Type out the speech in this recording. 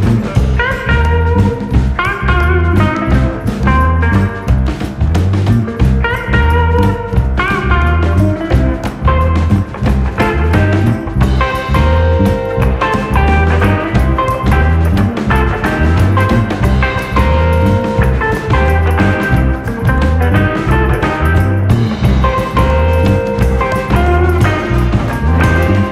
(no speech)